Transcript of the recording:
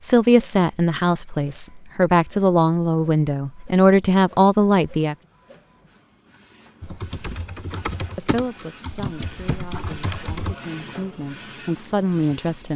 Sylvia sat in the house place, her back to the long, low window, in order to have all the light be up. Philip was stung with curiosity at Constantine's movements, and suddenly addressed him.